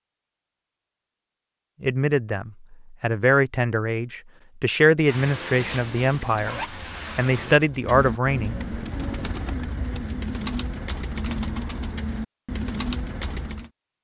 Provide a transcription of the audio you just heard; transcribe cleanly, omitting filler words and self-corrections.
admitted them, at a very tender age, to share the administration of the empire, and they studied the art of reigning.